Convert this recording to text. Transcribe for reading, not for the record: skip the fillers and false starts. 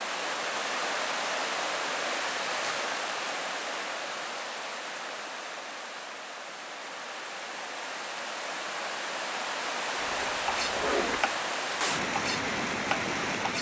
(no speech)